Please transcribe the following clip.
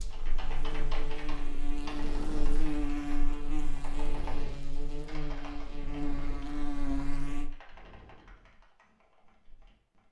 (no speech)